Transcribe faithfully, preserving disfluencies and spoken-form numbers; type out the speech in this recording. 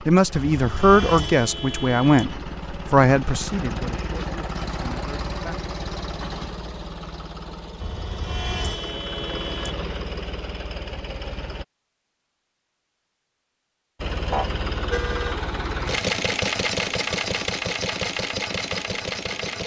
They must have either heard or guessed which way I went, for I had proceeded but a short distance.